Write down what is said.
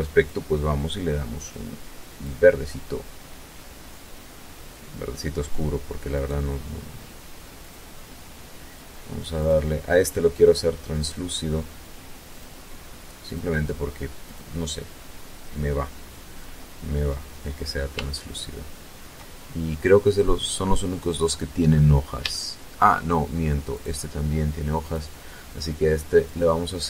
respecto, pues vamos y le damos un verdecito oscuro, porque la verdad no. Vamos a darle, a este lo quiero hacer translúcido, simplemente porque, no sé, me va el que sea translúcido. Y creo que son los únicos dos que tienen hojas. Ah, no, miento, este también tiene hojas, así que a este le vamos a hacer